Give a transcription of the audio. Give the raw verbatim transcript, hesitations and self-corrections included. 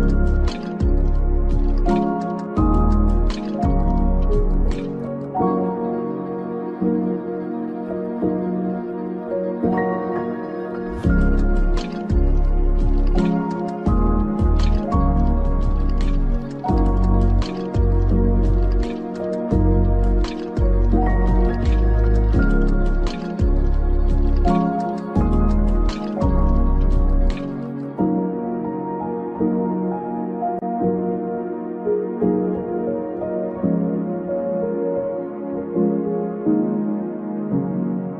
(no speech)